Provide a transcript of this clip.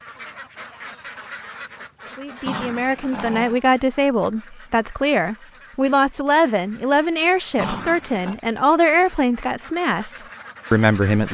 We beat the Americans the night we got disabled. That's clear. We lost 11 airships, certain, and all their airplanes got smashed. Remember him at